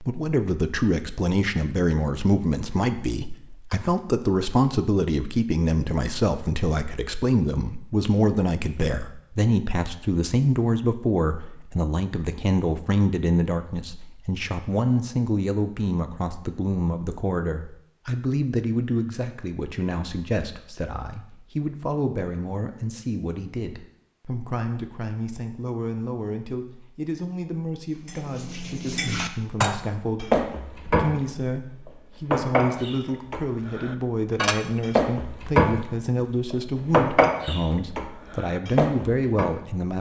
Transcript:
But whatever the true explanation of Barrymore's movements might be, I felt that the responsibility of keeping them to myself until I could explain them was more than I could bear. Then he passed through the same door as before, and the light of the candle framed it in the darkness, and shot one single yellow beam across the gloom of the corridor. "I believe that he would do exactly what you now suggest," said I. "He would follow Barrymore and see what he did." From crime to crime he sank lower and lower, until it is only the mercy of God which has snatched him from the scaffold. To me, sir, he was always the little curly-headed boy that I had nursed and played with as an elder sister would. Sir Holmes, but I have done you very well in the matter